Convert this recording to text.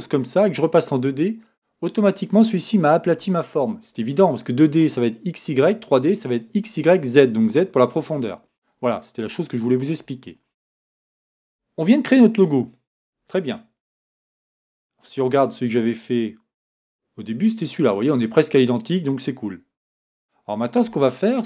comme ça, et que je repasse en 2D, automatiquement celui-ci m'a aplati ma forme. C'est évident, parce que 2D ça va être XY, 3D ça va être XYZ, donc Z pour la profondeur. Voilà, c'était la chose que je voulais vous expliquer. On vient de créer notre logo. Très bien. Si on regarde celui que j'avais fait au début, c'était celui-là. Vous voyez, on est presque à l'identique, donc c'est cool. Alors maintenant, ce qu'on va faire,